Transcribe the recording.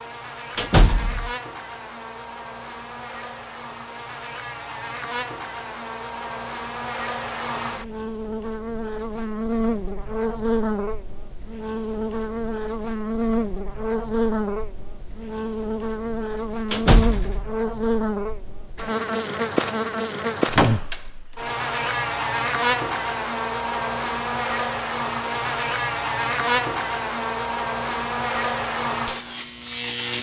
(no speech)